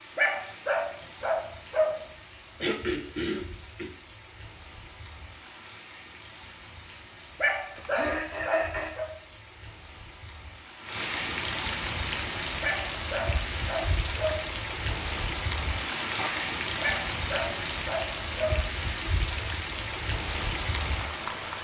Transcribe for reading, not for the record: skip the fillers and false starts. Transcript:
(no speech)